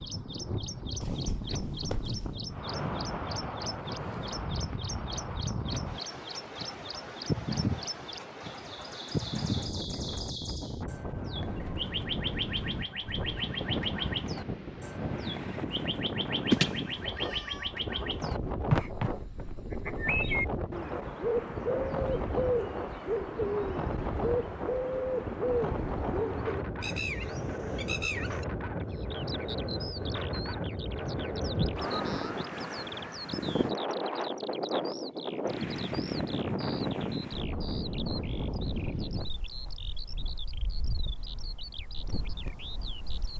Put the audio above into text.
(no speech)